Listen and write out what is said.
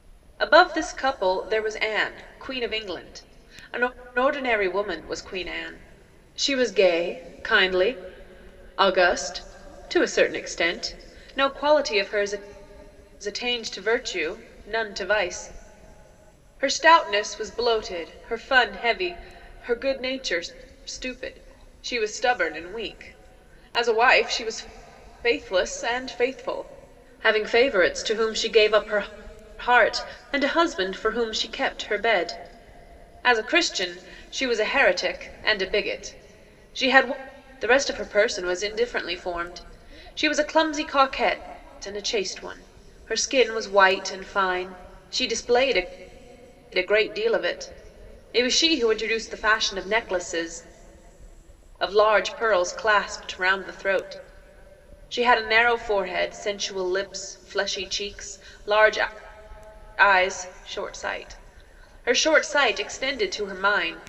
Above this couple there was Anne, Queen of England. An ordinary woman was Queen Anne. She was gay, kindly, august, to a certain extent. No quality of hers attained to virtue, none to vice. Her stoutness was bloated, her fun heavy, her good nature stupid. She was stubborn and weak. As a wife she was faithless and faithful, having favourites to whom she gave up her heart, and a husband for whom she kept her bed. As a Christian she was a heretic and a bigot. She had the rest of her person was indifferently formed. She was a clumsy coquette and a chaste one. Her skin was white and fine. She displayed a great deal of it. It was she who introduced the fashion of necklaces of large pearls clasped round the throat. She had a narrow forehead, sensual lips, fleshy cheeks, large eyes, short sight. Her short sight extended to her mind.